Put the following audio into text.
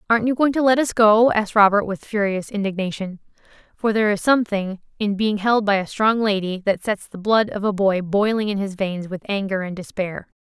"Aren't you going to let us go?" asked Robert with furious indignation. For there is something in being held by a strong lady that sets the blood of a boy boiling in his veins with anger and despair.